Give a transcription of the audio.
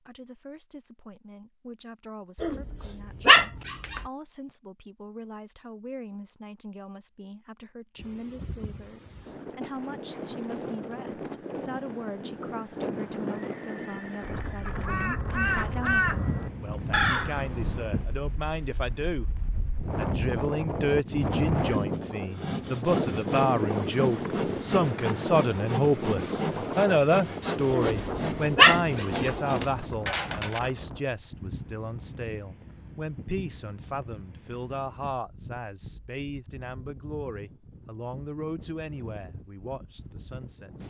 After the first disappointment, which after all was perfectly natural, all sensible people realized how weary Miss Nightingale must be after her tremendous labors, and how much she must need rest. Without a word, she crossed over to an old sofa on the other side of the room and sat down again. Well, thank you kindly, sir. I don't mind if I do. A drivelling, dirty gin-joint fiend, the butt of the barroom joke, sunk and sodden and hopeless. Another story, when time was yet our vassal, and life's jest was still unstale. When peace unfathomed filled our hearts as, bathed in amber glory, along the road to anywhere we watched the sunsets